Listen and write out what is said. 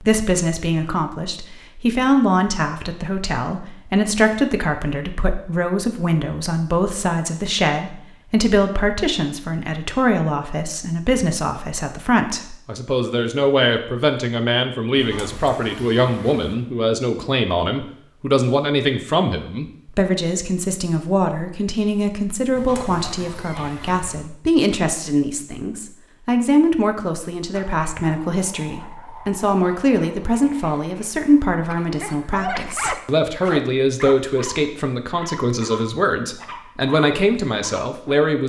This business being accomplished, he found Lon Taft at the hotel and instructed the carpenter to put rows of windows on both sides of the shed and to build partitions for an editorial office and a business office at the front. I suppose there's no way of preventing a man from leaving his property to a young woman who has no claim on him, who doesn't want anything from him. Beverages consisting of water containing a considerable quantity of carbonic acid. Being interested in these things, I examined more closely into their past medical history and saw more clearly the present folly of a certain part of our medicinal practice. Left hurriedly as though to escape from the consequences of his words, and when I came to myself, Larry was